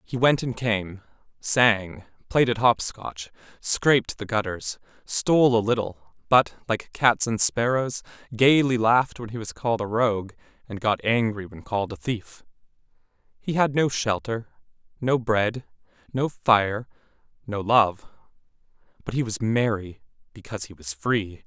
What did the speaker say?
He went and came, sang, played at hopscotch, scraped the gutters, stole a little, but, like cats and sparrows, gaily laughed when he was called a rogue, and got angry when called a thief. He had no shelter, no bread, no fire, no love, but he was merry because he was free.